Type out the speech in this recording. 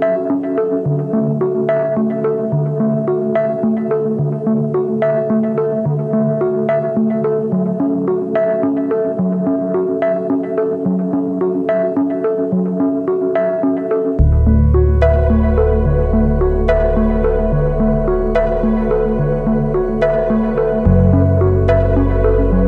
(no speech)